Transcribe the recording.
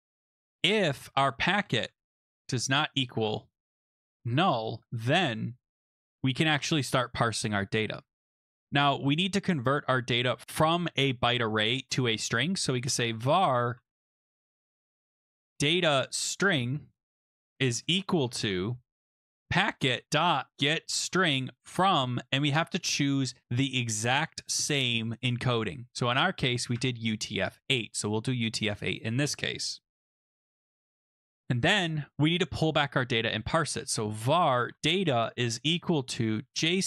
If our packet does not equal null, then we can actually start parsing our data. Now, we need to convert our data from a byte array to a string. So we can say var data string is equal to packet.get string from, and we have to choose the exact same encoding. So in our case, we did UTF-8. So we'll do UTF-8 in this case. And then we need to pull back our data and parse it. So var data is equal to JSON